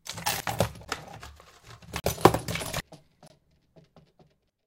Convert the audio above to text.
(no speech)